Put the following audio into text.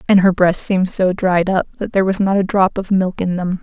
and her breasts seemed so dried up that there was not a drop of milk in them.